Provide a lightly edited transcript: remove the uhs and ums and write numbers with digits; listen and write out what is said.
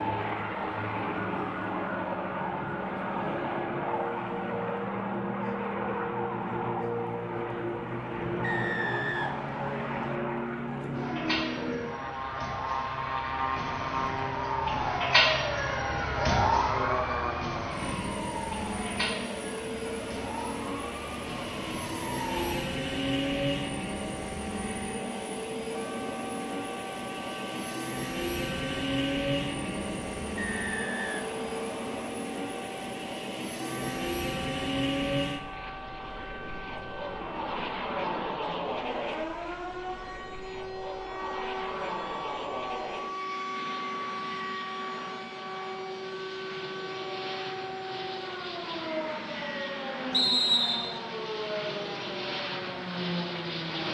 (no speech)